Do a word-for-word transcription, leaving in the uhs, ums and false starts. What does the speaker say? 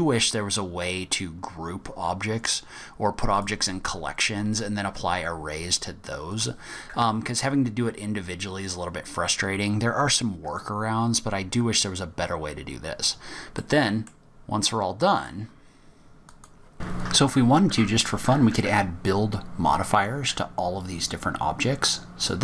wish there was a way to group objects or put objects in collections and then apply arrays to those, because um, having to do it individually is a little bit frustrating. There are some workarounds, but I do wish there was a better way to do this. But then once we're all done, so if we wanted to, just for fun, we could add build modifiers to all of these different objects. So